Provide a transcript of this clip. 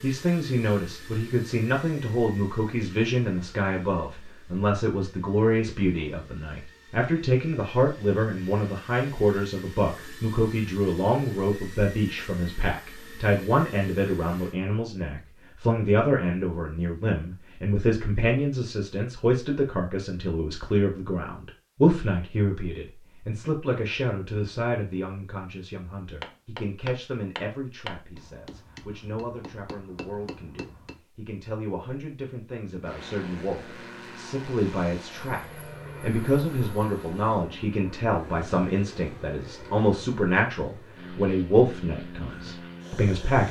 These things he noticed, but he could see nothing to hold Mukoki's vision in the sky above, unless it was the glorious beauty of the night. After taking the heart, liver, and one of the hindquarters of a buck, Mukoki drew a long rope of babiche from his pack, tied one end of it around the animal's neck, flung the other end over a near limb, and with his companion's assistance hoisted the carcass until it was clear of the ground. "Wolf Night," he repeated, and slipped like a shadow to the side of the unconscious young hunter. "He can catch them in every trap," he says, "which no other trapper in the world can do. He can tell you 100 different things about a certain wolf, simply by its track. And because of his wonderful knowledge, he can tell by some instinct that is almost supernatural when a wolf night comes." Wrapping his pack